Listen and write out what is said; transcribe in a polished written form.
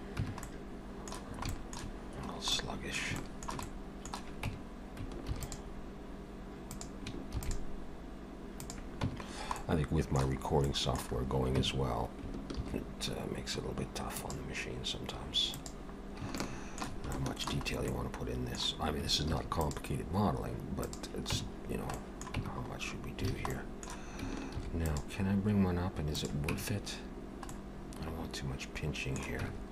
A little sluggish. I think with my recording software going as well, it makes it a little bit tough on the machine sometimes. How much detail you want to put in this. I mean, this is not complicated modeling, but it's, you know, how much should we do here? Now, can I bring one up and is it worth it? I don't want too much pinching here.